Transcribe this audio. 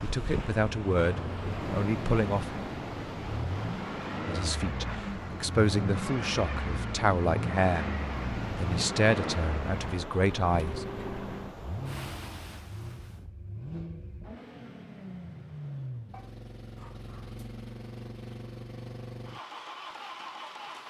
He took it without a word, only pulling off at his feet, exposing the full shock of towel-like hair. Then he stared at her out of his great eyes.